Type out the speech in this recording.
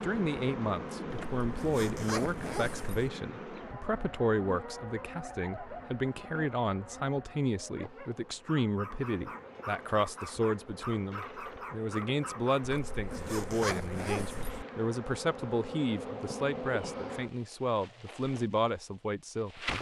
During the 8 months which were employed in the work of excavation, the preparatory works of the casting had been carried on simultaneously with extreme rapidity. That crossed the swords between them. There was against blood's instincts to avoid an engagement. There was a perceptible heave of the slight breast that faintly swelled the flimsy bodice of white silk.